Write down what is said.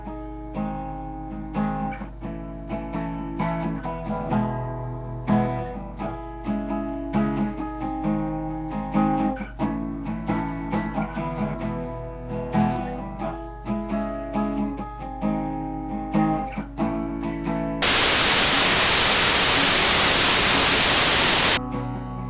(no speech)